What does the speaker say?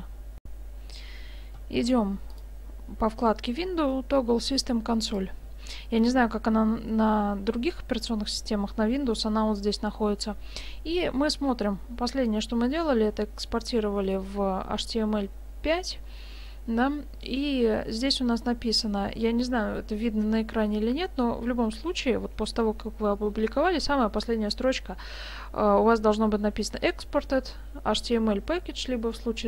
Идем по вкладке Windows, Toggle System Console. Я не знаю, как она на других операционных системах, на Windows она вот здесь находится. И мы смотрим. Последнее, что мы делали, это экспортировали в HTML5. Да? И здесь у нас написано, я не знаю, это видно на экране или нет, но в любом случае, вот после того, как вы опубликовали, самая последняя строчка, у вас должно быть написано Exported HTML Package, либо в случае